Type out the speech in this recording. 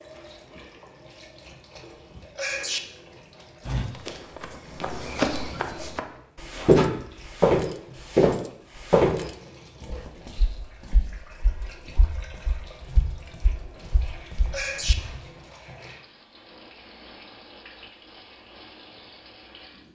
(no speech)